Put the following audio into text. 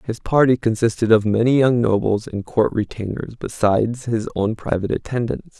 His party consisted of many young nobles and court retainers besides his own private attendants.